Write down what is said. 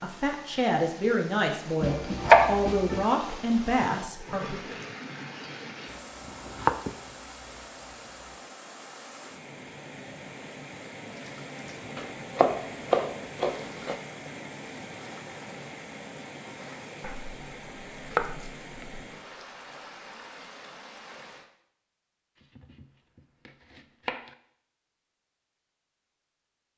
A fat shad is very nice boiled, although rock and bass are